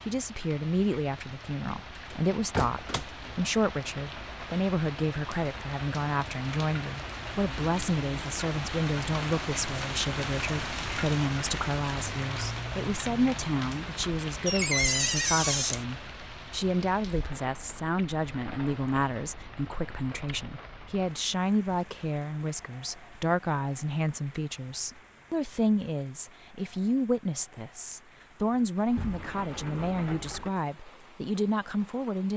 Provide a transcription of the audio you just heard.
She disappeared immediately after the funeral, and it was thought, in short, Richard, the neighborhood gave her credit for having gone after and joined you. What a blessing it is the servants' windows don't look this way, shivered Richard, treading on Mr. Carlyle's heels. It was said in the town that she was as good a lawyer as her father had been. She undoubtedly possessed sound judgment in legal matters and quick penetration. He had shiny black hair and whiskers, dark eyes, and handsome features. The other thing is, if you witnessed this, Thorn's running from the cottage and the manner you describe, that you did not come forward and